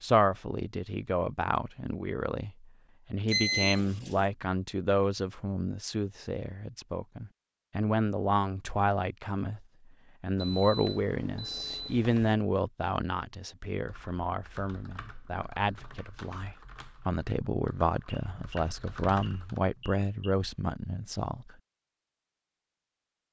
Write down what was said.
Sorrowfully did he go about, and wearily; and he became like unto those of whom the soothsayer had spoken. And when the long twilight cometh, and the mortal weariness, even then wilt thou not disappear from our firmament, thou advocate of light! On the table were vodka, a flask of rum, white bread, roast mutton and salt.